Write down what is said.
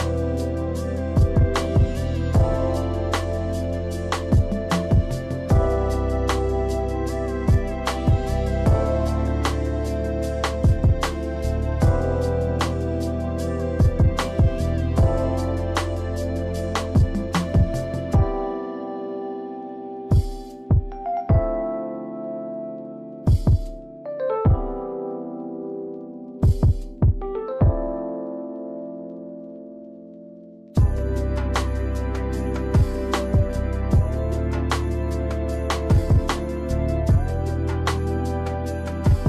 (no speech)